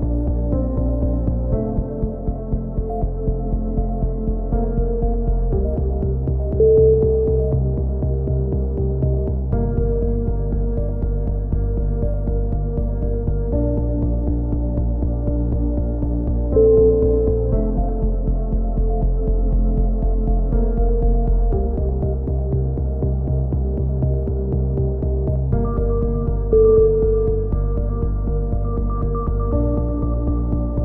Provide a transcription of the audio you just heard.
(no speech)